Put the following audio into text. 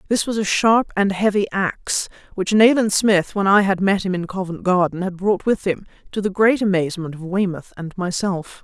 This was a sharp and heavy axe, which Nayland Smith, when I had met him in Covent Garden, had brought with him, to the great amazement of Weymouth and myself.